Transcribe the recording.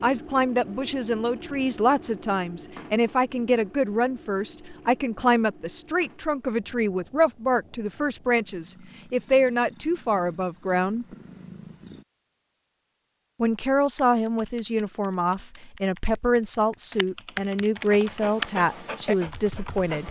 I've climbed up bushes and low trees lots of times, and if I can get a good run first, I can climb up the straight trunk of a tree with rough bark to the first branches, if they are not too far above ground. When Carol saw him with his uniform off, in a pepper and salt suit and a new gray felt hat, she was disappointed.